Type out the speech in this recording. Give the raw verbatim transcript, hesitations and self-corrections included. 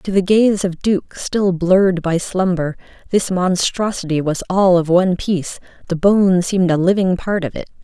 To the gaze of Duke, still blurred by slumber, this monstrosity was all of one piece. The bone seemed a living part of it.